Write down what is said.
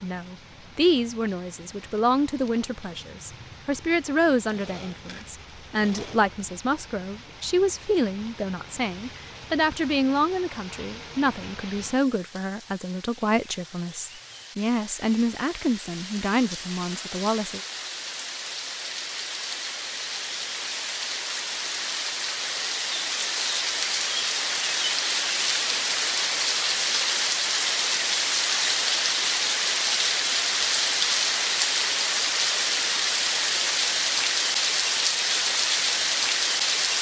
No, these were noises which belonged to the winter pleasures. Her spirits rose under their influence, and, like Mrs. Musgrove, she was feeling, though not saying, that after being long in the country, nothing could be so good for her as a little quiet cheerfulness. Yes, and Miss Atkinson, who dined with them once at the Wallaces.